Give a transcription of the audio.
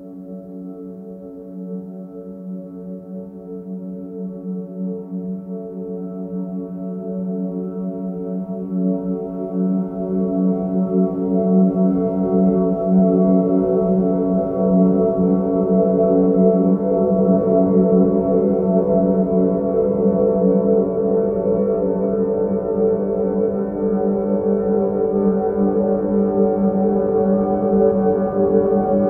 (no speech)